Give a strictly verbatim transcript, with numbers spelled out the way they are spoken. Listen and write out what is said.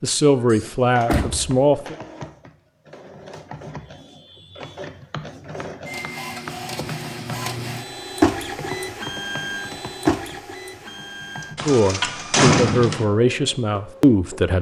the silvery flash of small fish. Or think of her voracious mouth, move that had